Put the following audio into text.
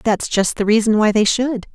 That's just the reason why they should.